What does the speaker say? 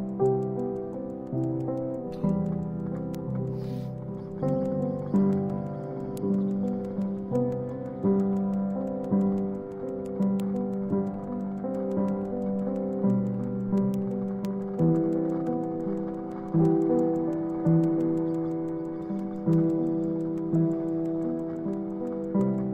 (no speech)